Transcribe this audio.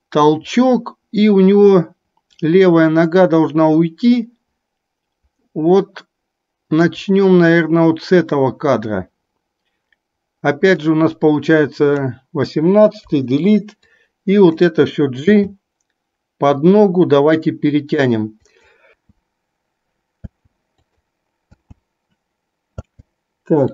толчок, и у него левая нога должна уйти. Вот начнем, наверное, вот с этого кадра. Опять же у нас получается 18-й, delete. И вот это все G под ногу давайте перетянем. Так.